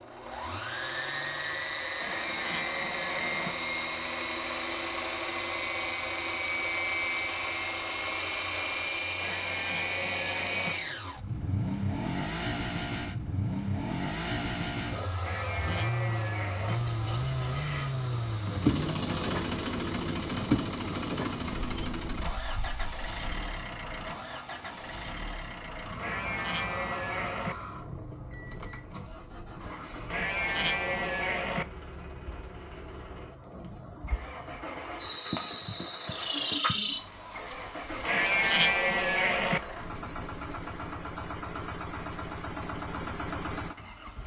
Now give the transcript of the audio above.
(no speech)